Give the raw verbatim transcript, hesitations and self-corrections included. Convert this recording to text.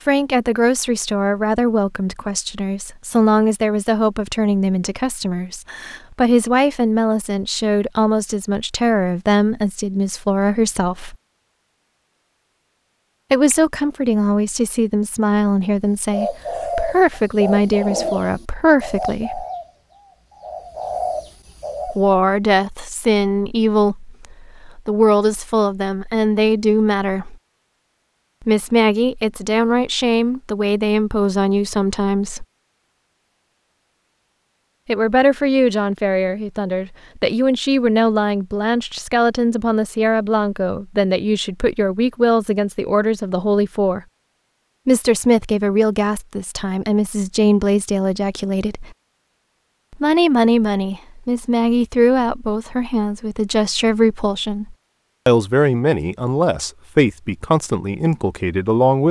Frank at the grocery store rather welcomed questioners, so long as there was the hope of turning them into customers. But his wife and Millicent showed almost as much terror of them as did Miss Flora herself. It was so comforting always to see them smile and hear them say, "Perfectly, my dear Miss Flora, perfectly." War, death, sin, evil. The world is full of them, and they do matter. Miss Maggie, it's a downright shame, the way they impose on you sometimes. It were better for you, John Ferrier, he thundered, that you and she were now lying blanched skeletons upon the Sierra Blanco, than that you should put your weak wills against the orders of the Holy Four. Mister Smith gave a real gasp this time, and Missus Jane Blaisdell ejaculated, "Money, money, money." Miss Maggie threw out both her hands with a gesture of repulsion. "Very many, unless faith be constantly inculcated along with